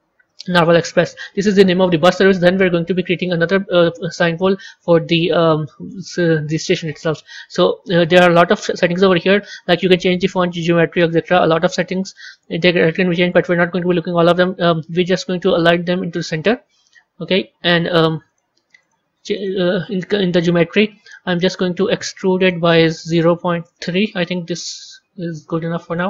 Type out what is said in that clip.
Narwhal Express. This is the name of the bus service. Then we're going to be creating another signpost for the station itself. So there are a lot of settings over here, like you can change the font, geometry, etc. A lot of settings they can be changed, but we're not going to be looking all of them. We're just going to align them into the center. Okay, and in the geometry, I'm just going to extrude it by 0.3. I think this is good enough for now.